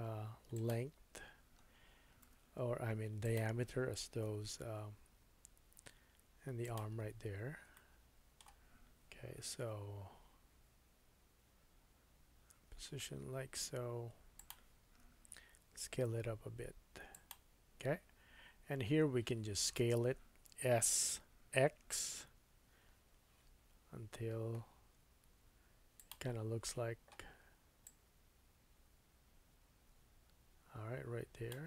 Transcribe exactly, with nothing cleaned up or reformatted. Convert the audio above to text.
uh, length, or I mean diameter as those, um, and the arm right there. Okay, so position like so. Scale it up a bit. Okay, and here we can just scale it S X until it kind of looks like, all right, right there.